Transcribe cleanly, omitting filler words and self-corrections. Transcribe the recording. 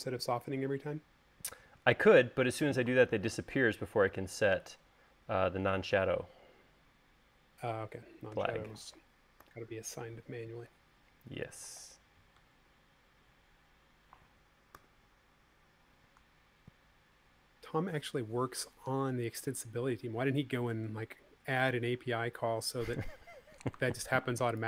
instead of softening every time? I could, but as soon as I do that, it disappears before I can set the non-shadow. Okay, non-shadow's got to be assigned manually. Yes. Tom actually works on the extensibility team. Why didn't he go and like add an API call so that that just happens automatically?